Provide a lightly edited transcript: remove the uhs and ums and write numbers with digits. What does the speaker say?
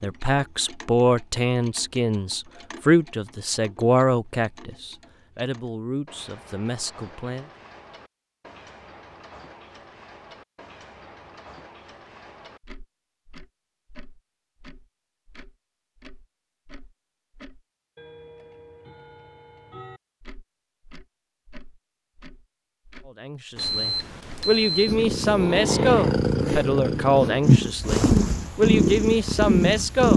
Their packs bore tanned skins, fruit of the saguaro cactus, edible roots of the mescal plant. Called anxiously. "Will you give me some mescal?" Peddler called anxiously. "Will you give me some mescal?"